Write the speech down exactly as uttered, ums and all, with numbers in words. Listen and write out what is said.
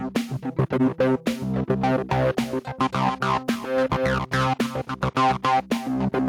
(no speech)